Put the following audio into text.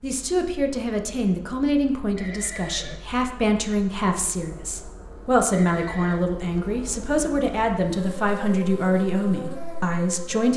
These two appeared to have attained the culminating point of a discussion, half bantering, half serious. "Well," said Malicorne, a little angry, "suppose I were to add them to the 500 you already owe me." Eyes joined